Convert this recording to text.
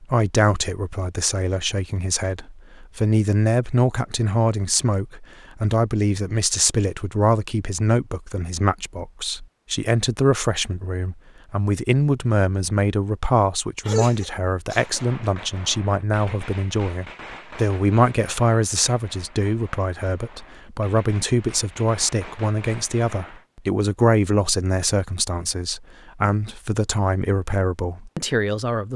"I doubt it," replied the sailor, shaking his head, "for neither Neb nor Captain Harding smoke, and I believe that Mr. Spilett would rather keep his notebook than his matchbox." She entered the refreshment room, and with inward murmurs made a repast which reminded her of the excellent luncheon she might now have been enjoying. "Still, we might get fire as the savages do," replied Herbert, "by rubbing 2 bits of dry stick one against the other." It was a grave loss in their circumstances, and, for the time, irreparable. Materials are of the